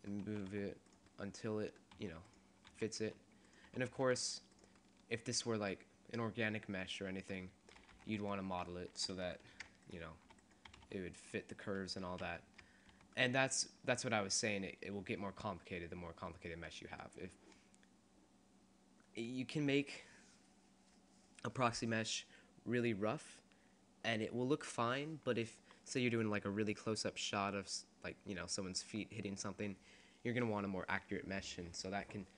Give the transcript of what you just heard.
and move it until it, fits it. And of course, if this were like an organic mesh or anything, you'd want to model it so that, it would fit the curves and all that. And that's what I was saying. It will get more complicated the more complicated mesh you have. If you can make a proxy mesh really rough and it will look fine, but if say you're doing like a really close-up shot of like someone's feet hitting something, you're going to want a more accurate mesh, and so that can